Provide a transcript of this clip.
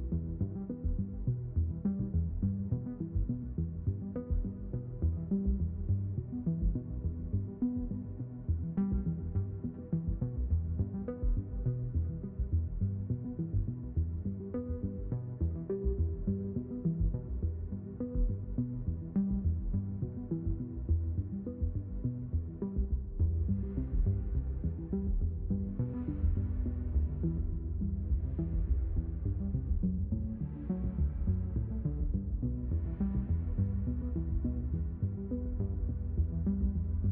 (no speech)